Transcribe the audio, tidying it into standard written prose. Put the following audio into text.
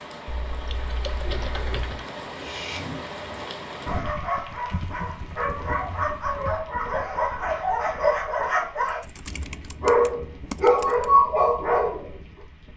(no speech)